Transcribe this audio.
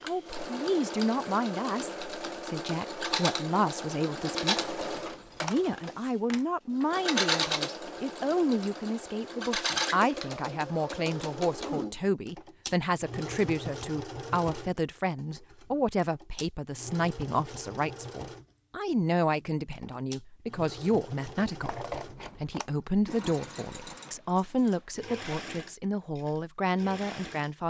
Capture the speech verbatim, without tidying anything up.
"Oh, please do not mind us," said Jack, who at last was able to speak. "Nina and I will not mind being told, if only you can escape the bushes." "I think I have more claim to a horse called Toby than has a contributor to Our Feathered Friends, or whatever paper the sniping officer writes for. I know I can depend on you, because you're mathematical." And he opened the door for me. Often looks at the portraits in the hall of grandmother and grandfather